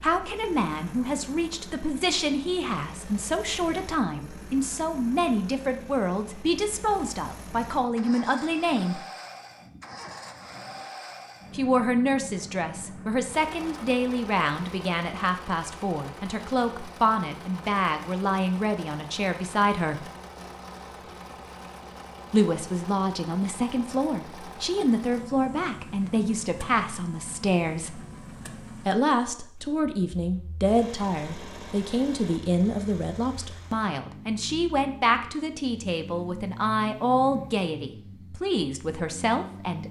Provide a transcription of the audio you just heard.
How can a man who has reached the position he has in so short a time, in so many different worlds, be disposed of by calling him an ugly name? She wore her nurse's dress, where her second daily round began at 4:30, and her cloak, bonnet, and bag were lying ready on a chair beside her. Louis was lodging on the 2nd floor, she in the 3rd floor back, and they used to pass on the stairs. At last, toward evening, dead tired, they came to the Inn of the Red Lobster. Smiled, and she went back to the tea table with an eye all gaiety, pleased with herself and